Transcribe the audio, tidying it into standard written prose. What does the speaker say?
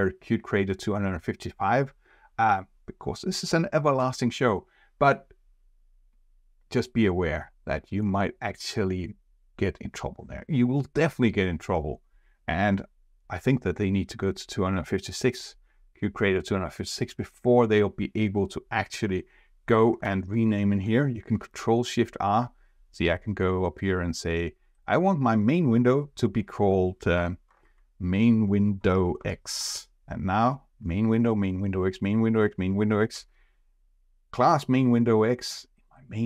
Cute Creator 255, because this is an everlasting show. But just be aware that you might actually get in trouble there. You will definitely get in trouble. And I think that they need to go to 256, Cute Creator 256, before they'll be able to actually go and rename in here. You can Control-Shift-R. See, I can go up here and say, I want my main window to be called main window X. And now main window X, main window X, main window X, class main window X, my main